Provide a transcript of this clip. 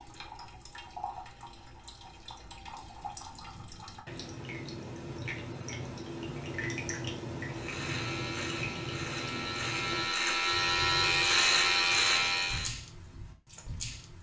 (no speech)